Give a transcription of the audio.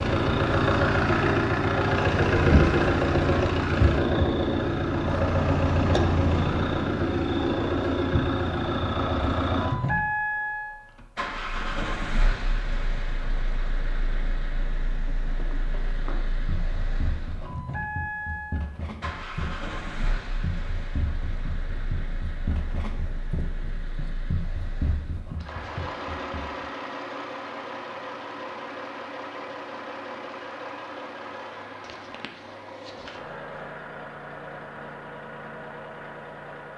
(no speech)